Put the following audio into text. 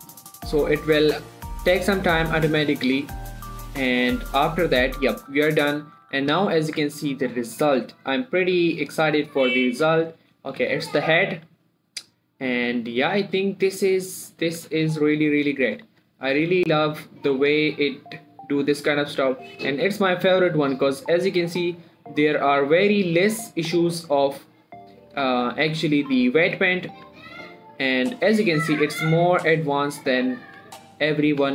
So it will take some time automatically, and after that, yep, we are done. And now as you can see the result, I'm pretty excited for the result. Okay, it's the head, and yeah, I think this is really great. I really love the way it do this kind of stuff, and it's my favorite one because as you can see there are very less issues of actually the wet paint, and as you can see it's more advanced than everyone